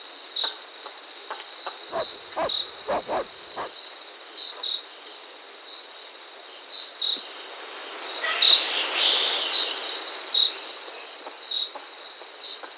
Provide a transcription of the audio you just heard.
(no speech)